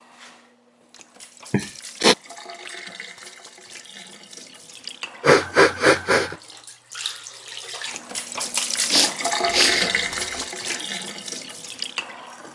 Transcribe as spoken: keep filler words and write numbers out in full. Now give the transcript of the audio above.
(no speech)